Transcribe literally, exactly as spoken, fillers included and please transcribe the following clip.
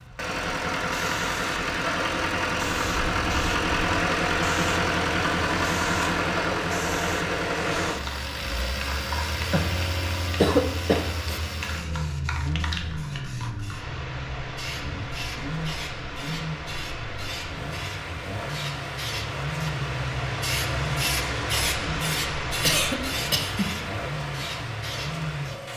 (no speech)